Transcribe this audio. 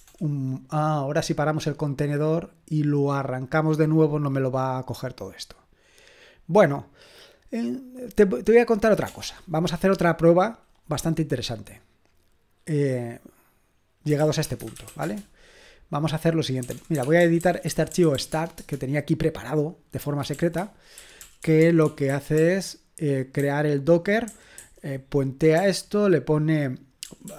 Ahora si paramos el contenedor y lo arrancamos de nuevo no me lo va a coger todo esto. Bueno, te voy a contar otra cosa. Vamos a hacer otra prueba bastante interesante. Llegados a este punto, ¿vale? Vamos a hacer lo siguiente. Mira, voy a editar este archivo start que tenía aquí preparado de forma secreta, que lo que hace es crear el Docker, puentea esto, le pone